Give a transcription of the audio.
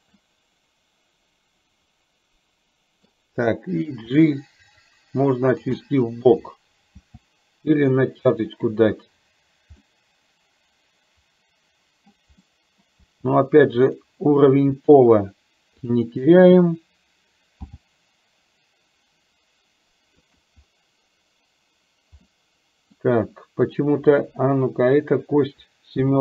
Так, и G можно отвести в бок. Или натяжечку дать. Но опять же уровень пола не теряем. Так, почему-то, ну-ка, это кость 7.